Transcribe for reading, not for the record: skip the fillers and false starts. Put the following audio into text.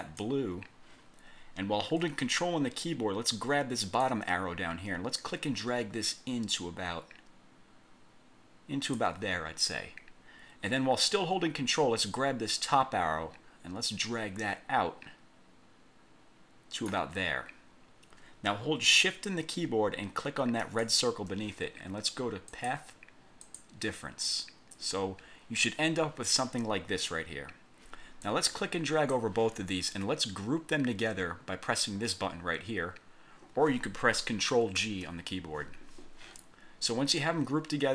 blue. And while holding control on the keyboard, let's grab this bottom arrow down here and let's click and drag this into about there, I'd say. And then while still holding control, let's grab this top arrow and let's drag that out to about there. Now hold Shift in the keyboard and click on that red circle beneath it, and let's go to Path Difference. So you should end up with something like this right here. Now let's click and drag over both of these and let's group them together by pressing this button right here, or you could press Ctrl G on the keyboard. So once you have them grouped together,